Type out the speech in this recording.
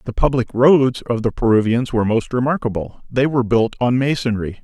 The public roads of the Peruvians were most remarkable. They were built on masonry.